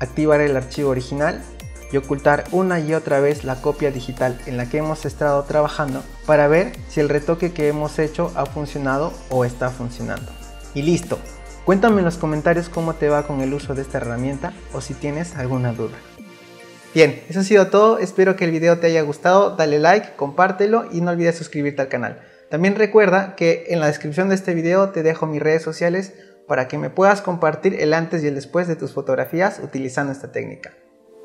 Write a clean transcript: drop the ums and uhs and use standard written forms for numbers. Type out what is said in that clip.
activar el archivo original y ocultar una y otra vez la copia digital en la que hemos estado trabajando para ver si el retoque que hemos hecho ha funcionado o está funcionando. Y listo. Cuéntame en los comentarios cómo te va con el uso de esta herramienta o si tienes alguna duda. Bien, eso ha sido todo. Espero que el video te haya gustado. Dale like, compártelo y no olvides suscribirte al canal. También recuerda que en la descripción de este video te dejo mis redes sociales para que me puedas compartir el antes y el después de tus fotografías utilizando esta técnica.